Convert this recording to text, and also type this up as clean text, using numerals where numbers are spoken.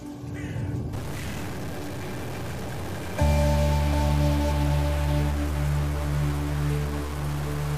(no speech)